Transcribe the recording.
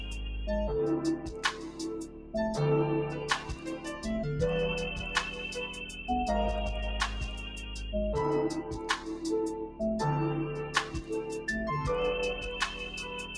(no speech)